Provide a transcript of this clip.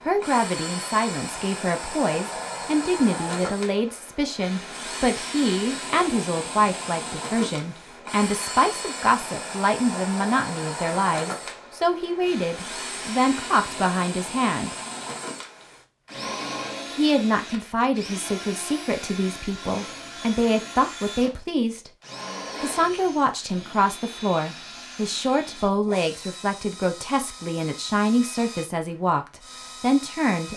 Her gravity and silence gave her a poise and dignity that allayed suspicion, but he and his old wife liked diversion, and the spice of gossip lightened the monotony of their lives, so he waited, then coughed behind his hand. He had not confided his sacred secret to these people, and they had thought what they pleased. Cassandra watched him cross the floor. His short bow legs reflected grotesquely in its shining surface as he walked, then turned